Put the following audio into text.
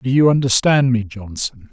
Do you understand me, Johnson?